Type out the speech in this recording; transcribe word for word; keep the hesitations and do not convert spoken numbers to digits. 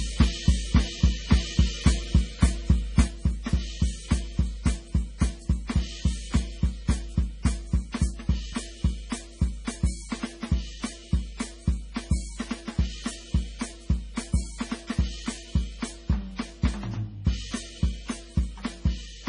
(no speech)